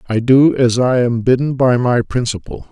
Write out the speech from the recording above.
I do as I am bidden by my principal.